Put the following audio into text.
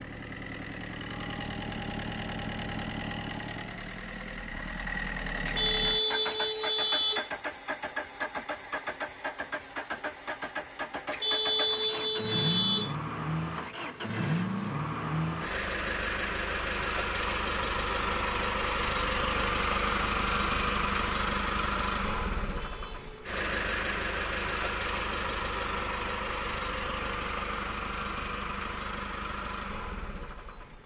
(no speech)